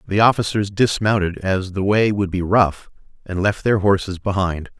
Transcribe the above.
The officers dismounted, as the way would be rough, and left their horses behind.